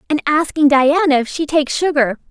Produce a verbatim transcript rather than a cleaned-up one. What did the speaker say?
and asking Diana if she takes sugar.